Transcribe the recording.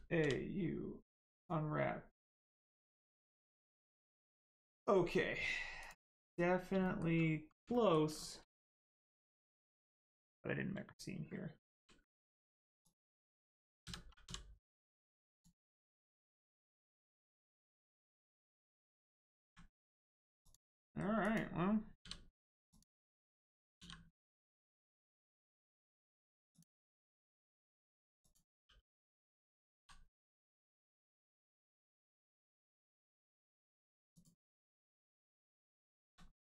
Hey, you. Unwrap. Okay. Definitely close. But I didn't make a scene here. All right, well.